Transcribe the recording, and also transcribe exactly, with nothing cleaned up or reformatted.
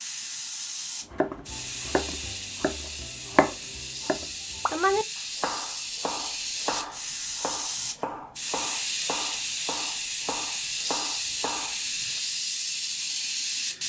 Teman